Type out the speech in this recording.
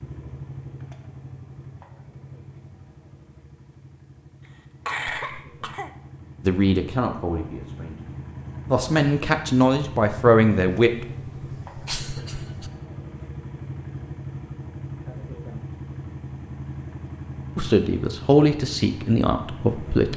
The reader cannot wholly be a stranger. Thus men catch knowledge by throwing their whip. Also leave us wholly to seek in the art of politics.